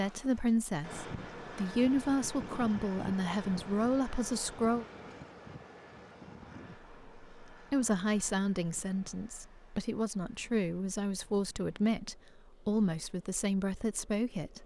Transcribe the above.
said to the princess, "The universe will crumble and the heavens roll up as a scroll." It was a high-sounding sentence, but it was not true, as I was forced to admit, almost with the same breath that spoke it.